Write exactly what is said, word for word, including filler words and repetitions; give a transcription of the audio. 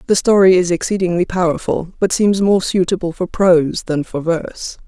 The story is exceedingly powerful, but seems more suitable for prose than for verse.